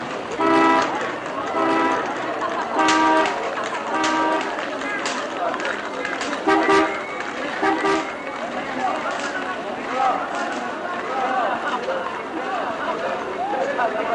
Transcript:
(no speech)